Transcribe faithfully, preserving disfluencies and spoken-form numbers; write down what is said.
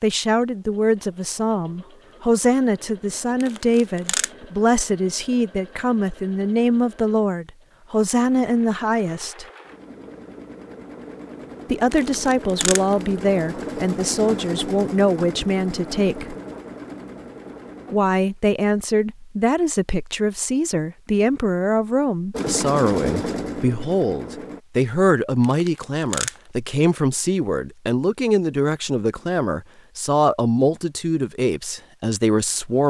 They shouted the words of a psalm, Hosanna to the Son of David. Blessed is he that cometh in the name of the Lord. Hosanna in the highest. The other disciples will all be there, and the soldiers won't know which man to take. Why, they answered, that is a picture of Caesar, the emperor of Rome. Sorrowing, behold, they heard a mighty clamor that came from seaward, and looking in the direction of the clamor, saw a multitude of apes, as they were swarming